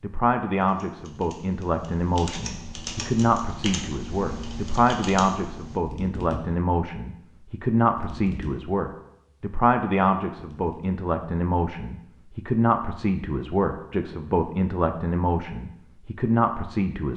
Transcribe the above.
Deprived of the objects of both intellect and emotion, he could not proceed to his work. Deprived of the objects of both intellect and emotion, he could not proceed to his work. Deprived of the objects of both intellect and emotion, he could not proceed to his work. Objects of both intellect and emotion, he could not proceed to his